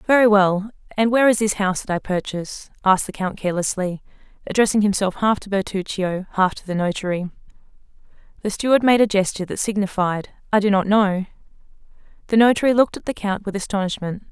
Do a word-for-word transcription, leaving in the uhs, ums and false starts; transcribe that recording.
"Very well, and where is this house that I purchase?" asked the Count carelessly, addressing himself half to Bertuccio, half to the notary. The steward made a gesture that signified, "I do not know." The notary looked at the Count with astonishment.